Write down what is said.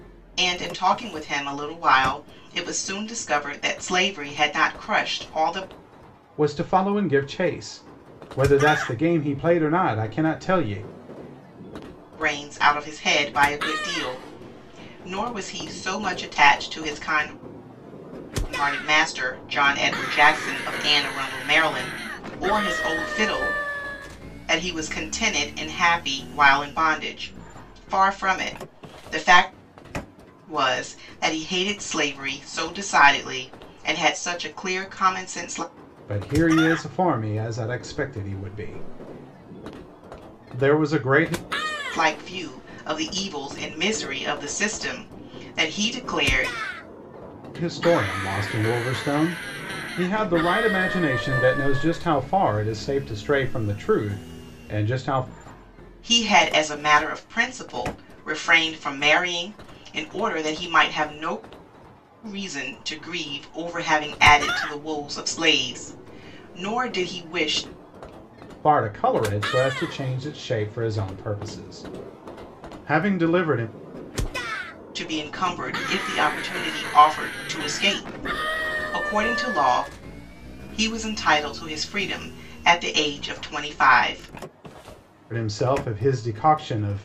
And in talking with him a little while, it was soon discovered that slavery had not crushed all the... was to follow and give chase. Whether that's the game he played or not, I cannot tell ye. ...brains out of his head by a good deal. Nor was he so much attached to his kind-hearted master, John Edward Jackson of Anne Arundel, Maryland, or his old fiddle, that he was contented and happy while in bondage. Far from it. The fact was that he hated slavery so decidedly and had such a clear common sense. But here he is afore me, as I'd expected he would be. There was a great view of the evils and misery of the system that he declared. Historian lost in Wolverstone. He had the right imagination that knows just how far it is safe to stray from the truth, and just how he had, as a matter of principle, refrained from marrying in order that he might have no reason to grieve over having added to the woes of slaves. Nor did he wish far to color it so as to change its shape for his own purposes. Having delivered him to be encumbered if the opportunity offered to escape. According to law, he was entitled to his freedom at the age of 25. Himself of his decoction of